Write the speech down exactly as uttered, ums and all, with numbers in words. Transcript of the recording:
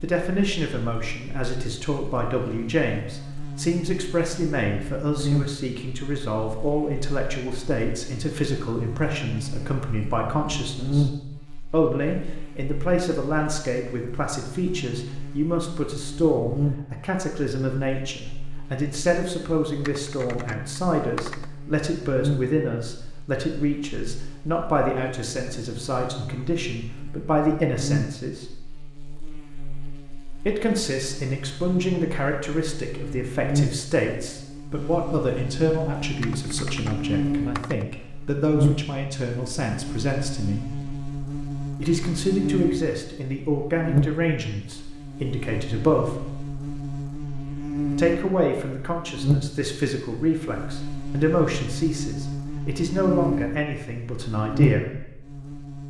The definition of emotion, as it is taught by W. James, seems expressly made for us who are seeking to resolve all intellectual states into physical impressions accompanied by consciousness. Only, in the place of a landscape with placid features, you must put a storm, a cataclysm of nature, and instead of supposing this storm outside us, let it burst within us, let it reach us, not by the outer senses of sight and condition, but by the inner senses. It consists in expunging the characteristic of the affective states, but what other internal attributes of such an object can I think than those which my internal sense presents to me? It is considered to exist in the organic derangements indicated above. Take away from the consciousness this physical reflex, and emotion ceases. It is no longer anything but an idea.